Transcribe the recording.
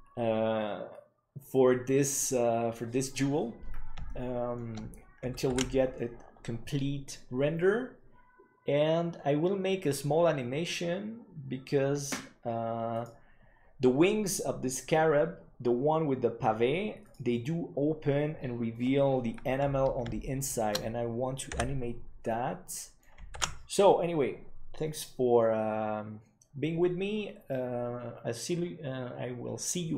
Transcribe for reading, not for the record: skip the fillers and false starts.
for this jewel until we get a complete render. And I will make a small animation because the wings of the scarab, the one with the pavé, they do open and reveal the enamel on the inside, and I want to animate that. So anyway, thanks for being with me. I will see you